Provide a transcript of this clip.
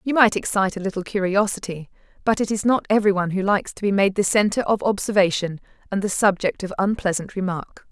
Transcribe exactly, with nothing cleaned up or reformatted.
You might excite a little curiosity, but it is not everyone who likes to be made the centre of observation and the subject of unpleasant remark.